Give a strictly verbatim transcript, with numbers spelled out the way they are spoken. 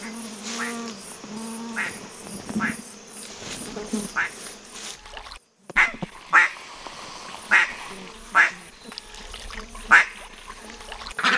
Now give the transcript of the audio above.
(no speech)